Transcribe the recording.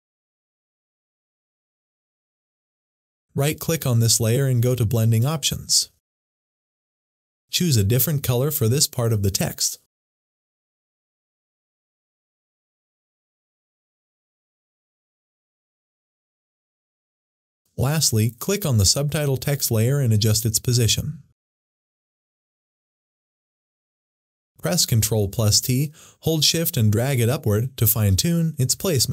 Right-click on this layer and go to Blending Options. Choose a different color for this part of the text. Lastly, click on the subtitle text layer and adjust its position. Press Ctrl+T, hold Shift and drag it upward to fine-tune its placement.